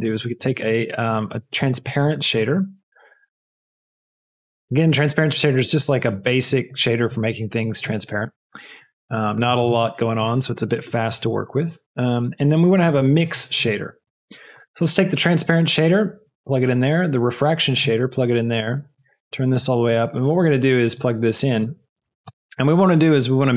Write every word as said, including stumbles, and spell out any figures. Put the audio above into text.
do is we could take a, um, a transparent shader. Again, transparent shader is just like a basic shader for making things transparent. Um, not a lot going on, so it's a bit fast to work with. Um, and then we want to have a mix shader. So let's take the transparent shader, plug it in there, the refraction shader, plug it in there, turn this all the way up. And what we're going to do is plug this in. And what we want to do is we want to